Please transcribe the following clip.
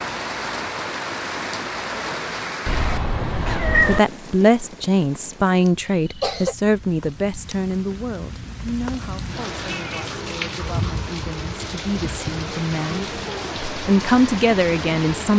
For that blessed Jane's spying trade has served me the best turn in the world. You know how false I was about my eagerness to be deceived and married, and come together again in some